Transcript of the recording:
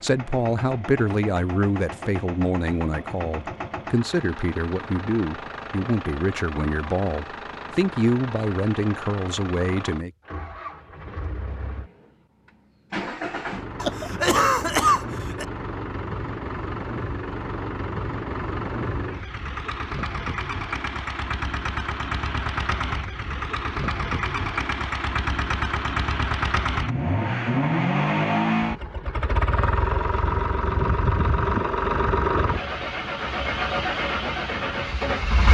said Paul. How bitterly I rue that fatal morning when I called. Consider, Peter, what you do. You won't be richer when you're bald. Think you, by rending curls away to make...